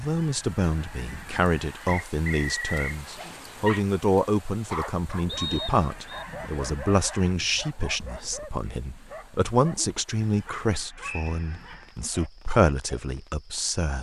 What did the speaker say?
Although Mr. Bounderby carried it off in these terms, holding the door open for the company to depart, there was a blustering sheepishness upon him, at once extremely crestfallen and superlatively absurd.